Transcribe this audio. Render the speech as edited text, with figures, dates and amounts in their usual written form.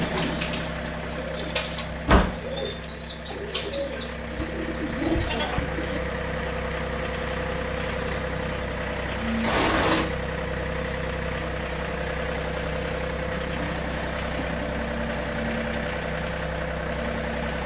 (no speech)